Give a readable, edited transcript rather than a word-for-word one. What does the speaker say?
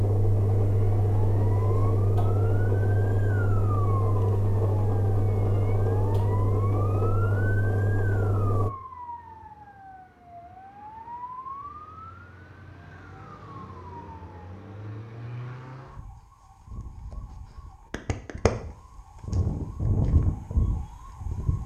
(no speech)